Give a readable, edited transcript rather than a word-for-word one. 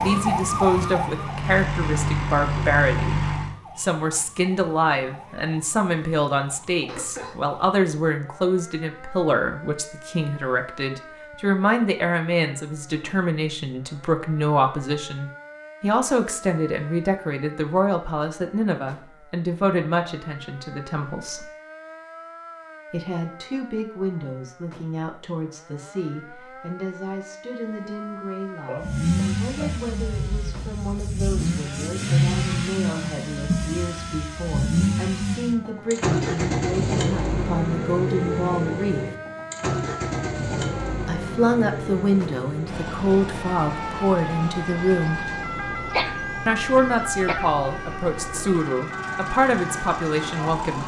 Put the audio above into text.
these he disposed of with characteristic barbarity. Some were skinned alive, and some impaled on stakes, while others were enclosed in a pillar which the king had erected to remind the Aramaeans of his determination to brook no opposition. He also extended and redecorated the royal palace at Nineveh, and devoted much attention to the temples. It had 2 big windows looking out towards the sea, and as I stood in the dim gray light, I wondered whether it was from one of those windows that Adonmael had looked years before, and seen the brigantine breaking up upon the Golden Wall Reef. I flung up the window, and the cold fog poured into the room. Ashur-natsir-pal approached Suru. A part of its population welcomed